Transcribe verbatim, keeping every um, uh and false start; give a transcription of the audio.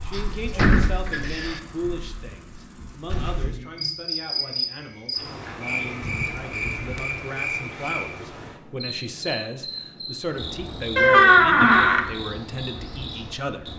She engaged herself in many foolish things, among others, trying to study out why the animals, like lions and tigers, live on grass and flowers, when, as she says, the sort of teeth they wear would indicate that they were intended to eat each other.